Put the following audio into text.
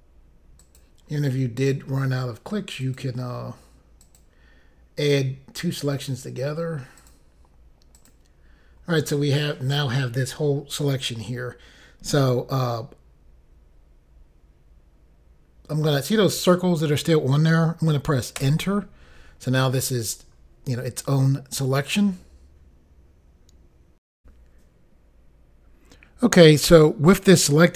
And if you did run out of clicks, you can add two selections together. All right, so we now have this whole selection here. So I'm going to see those circles that are still on there. I'm going to press enter. So now this is, its own selection. Okay, so with this selected,